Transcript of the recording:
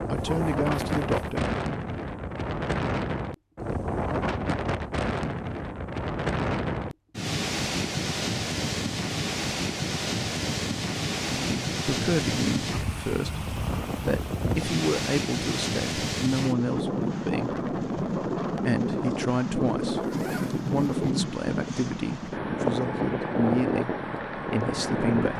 I turned aghast to the doctor. It occurred to him, first, that if he were able to escape, no one else would be. And he tried twice. A wonderful display of activity, which resulted nearly in his slipping back.